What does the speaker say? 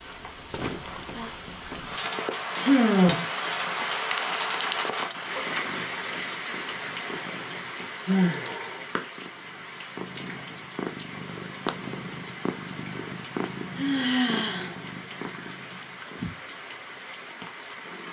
(no speech)